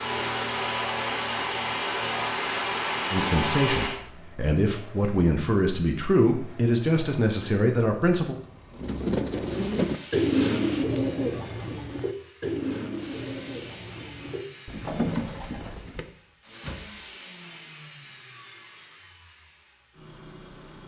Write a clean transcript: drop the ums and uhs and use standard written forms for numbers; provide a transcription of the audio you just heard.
sensation. And if what we infer is to be true, it is just as necessary that our principle